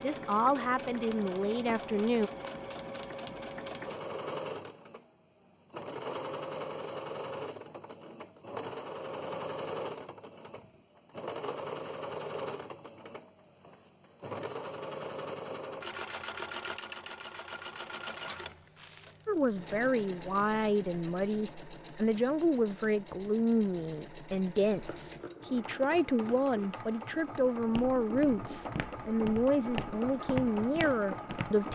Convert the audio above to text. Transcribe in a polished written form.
This all happened in the late afternoon. It was very wide and muddy, and the jungle was very gloomy and dense. He tried to run, but he tripped over more roots, and the noises only came nearer.